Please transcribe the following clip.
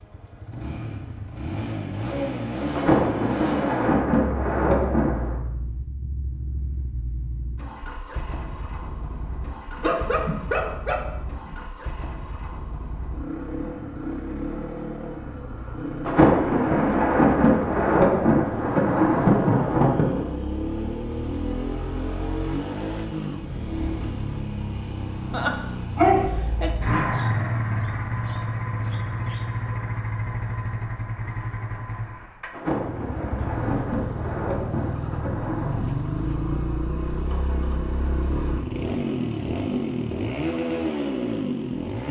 (no speech)